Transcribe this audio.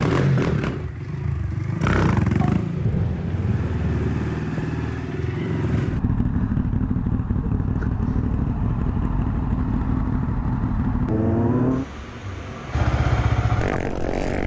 (no speech)